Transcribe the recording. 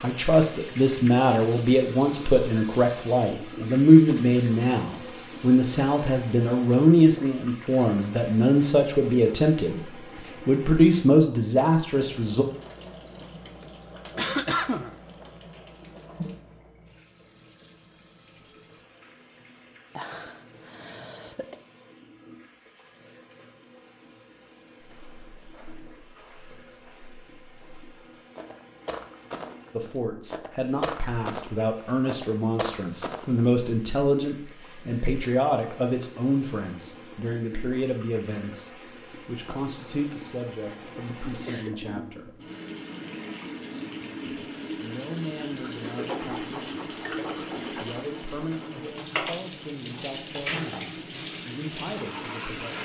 I trust that this matter will be at once put in a correct light as a movement made now, when the South has been erroneously informed that none such would be attempted, would produce most disastrous results. The forts had not passed without earnest remonstrance from the most intelligent and patriotic of its own friends during the period of the events which constitute the subject of the preceding chapter. No man will deny the proposition. Whoever permanently holds the Palestinian South Carolina is entitled to the possession